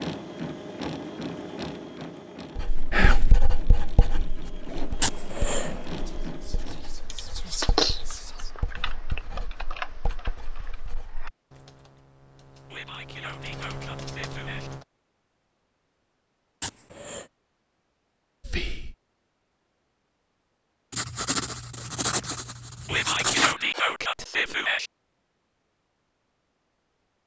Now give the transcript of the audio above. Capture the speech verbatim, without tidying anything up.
Wymae kilowni okat syfuesz.